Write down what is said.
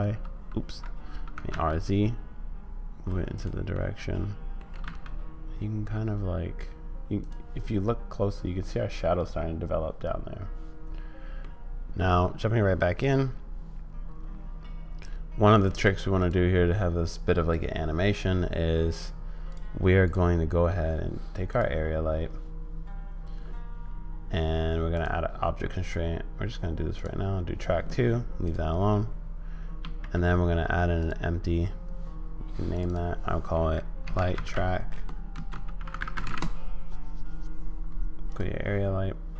oops, RZ, move it into the direction. You can kind of like, if you look closely, you can see our shadow starting to develop down there. Now, jumping right back in, one of the tricks we want to do here to have this bit of like an animation is we are going to go ahead and take our area light and we're going to add an object constraint. We're just going to do this right now. Do track 2, leave that alone, and then we're going to add in an empty. You can name that. I'll call it light track. Put your area light,